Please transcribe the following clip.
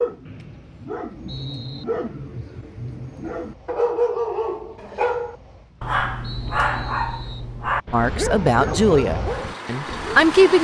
Remarks about Julia. I'm keeping